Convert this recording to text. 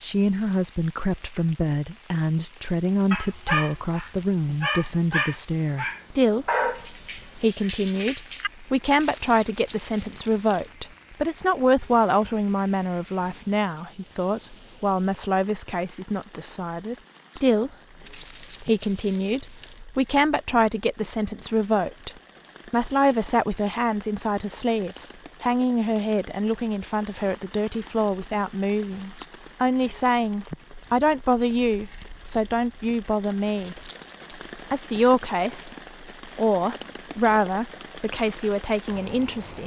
She and her husband crept from bed and, treading on tiptoe across the room, descended the stair. "Dill," he continued, "we can but try to get the sentence revoked. But it's not worthwhile altering my manner of life now," he thought, "while Maslova's case is not decided." "Dill," he continued, "we can but try to get the sentence revoked." Maslova sat with her hands inside her sleeves, hanging her head and looking in front of her at the dirty floor without moving, only saying, "I don't bother you, so don't you bother me. As to your case, or, rather, the case you are taking an interest in,